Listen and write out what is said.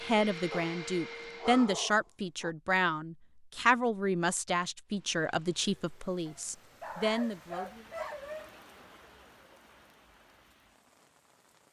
head of the Grand Duke, then the sharp-featured brown, cavalry-mustached feature of the Chief of Police, then the globular...